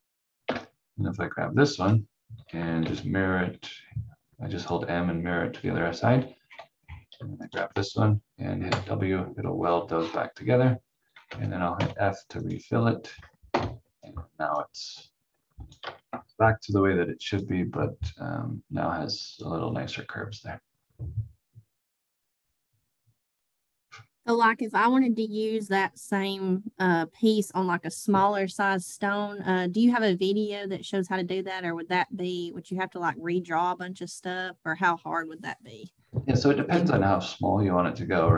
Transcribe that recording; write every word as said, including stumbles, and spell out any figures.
And if I grab this one and just mirror it, I just hold M and mirror it to the other side. And then I grab this one and hit W, it'll weld those back together. And then I'll hit F to refill it. And now it's back to the way that it should be, but um, now has a little nicer curves there. So like if I wanted to use that same uh, piece on like a smaller size stone, uh, do you have a video that shows how to do that? Or would that be, would you have to like redraw a bunch of stuff, or how hard would that be? Yeah, so it depends on how small you want it to go.